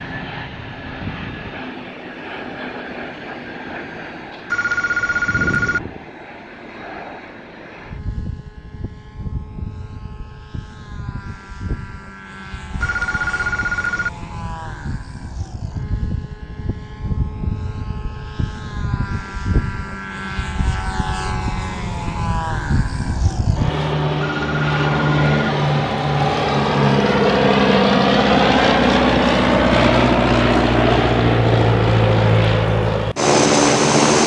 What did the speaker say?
(no speech)